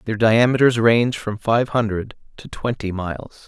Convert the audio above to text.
Their diameters range from 500 to 20 miles.